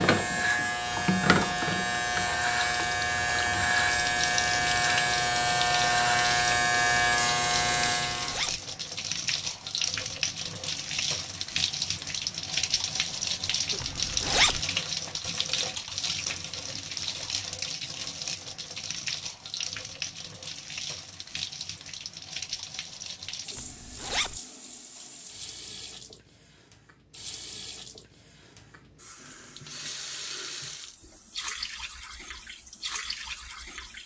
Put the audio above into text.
(no speech)